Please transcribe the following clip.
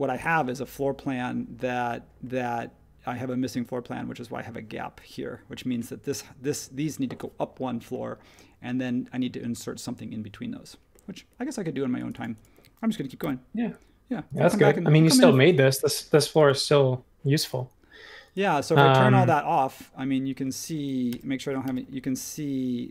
what I have is a floor plan that I have a missing floor plan, which is why I have a gap here, which means that these need to go up one floor, and then I need to insert something in between those, which I guess I could do in my own time. I'm just going to keep going. Yeah. That's good. I mean, you still made this. This floor is still useful. Yeah. So if I turn all that off, I mean, you can see. Make sure I don't have it. You can see